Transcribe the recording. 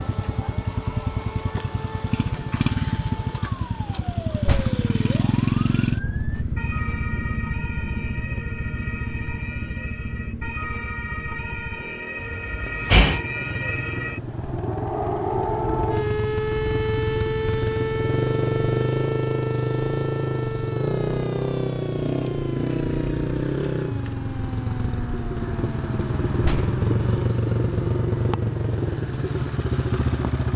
(no speech)